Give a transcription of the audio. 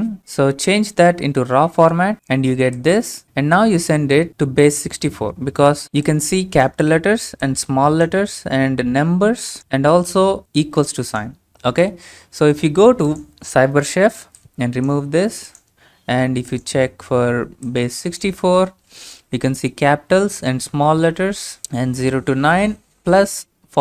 So change that into raw format and you get this, and now you send it to base 64 because you can see capital letters and small letters and numbers and also equals to sign. Okay, so if you go to CyberChef and remove this, and if you check for base 64, you can see capitals and small letters and 0 to 9 plus